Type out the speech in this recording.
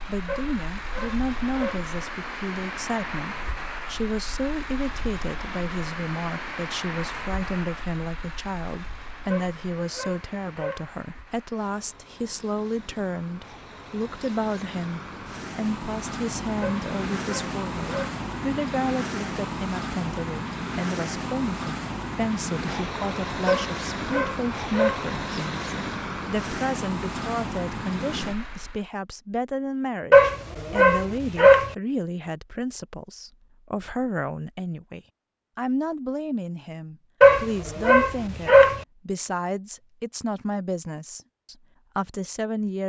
But Dunya did not notice this peculiar excitement. She was so irritated by his remark that she was frightened of him like a child, and that he was so terrible to her. At last he slowly turned, looked about him, and passed his hand over his forehead. Mother Garlic looked at him attentively, and Raskolnikov fancied he caught a flash of spiteful mockery in it. "The present betrothed condition is perhaps better than marriage, and the lady really had principles. Of her own, anyway. I'm not blaming him. Please don't think it. Besides, it's not my business. After 7 years